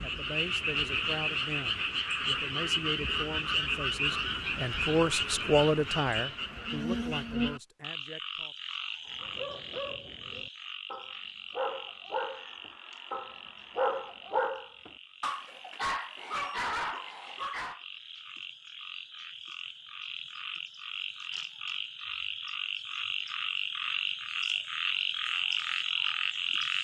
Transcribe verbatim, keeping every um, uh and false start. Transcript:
At the base, there was a crowd of men with emaciated forms and faces and coarse, squalid attire who looked like the most abject paupers.